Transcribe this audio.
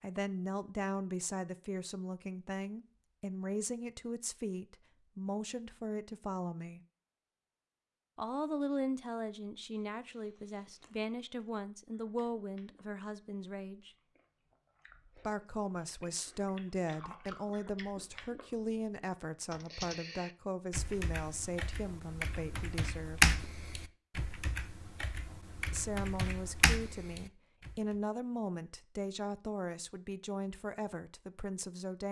I then knelt down beside the fearsome-looking thing, and raising it to its feet, motioned for it to follow me. All the little intelligence she naturally possessed vanished at once in the whirlwind of her husband's rage. Barcomas was stone dead, and only the most Herculean efforts on the part of Darkova's females saved him from the fate he deserved. The ceremony was clear to me. In another moment, Dejah Thoris would be joined forever to the Prince of Zodain.